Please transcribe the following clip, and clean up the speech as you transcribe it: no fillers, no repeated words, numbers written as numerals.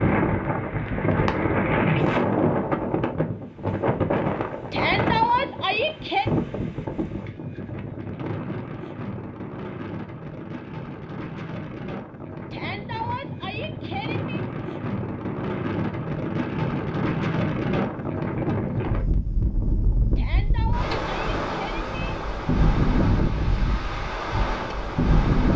$10? Are you kidding? $10? Are you kidding me? $10? Are you kidding me?